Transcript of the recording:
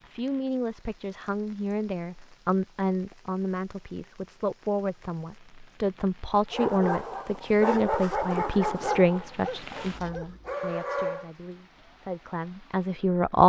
A few meaningless pictures hung here and there, and on the mantelpiece, which sloped forward somewhat, stood some paltry ornaments, secured in their place by a piece of string stretched in front of them. "Way upstairs, I believe," said Clem, as if he were all